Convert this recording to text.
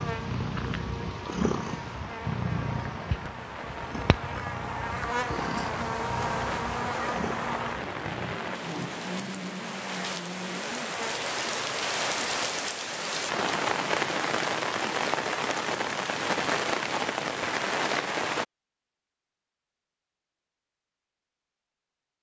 (no speech)